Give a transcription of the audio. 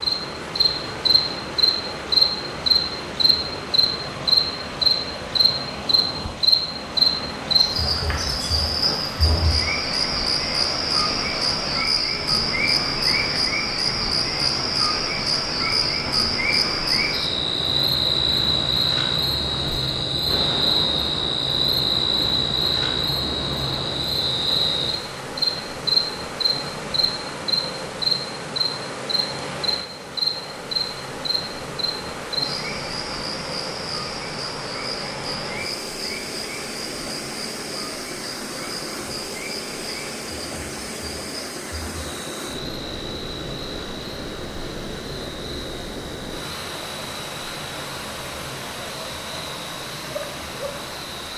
(no speech)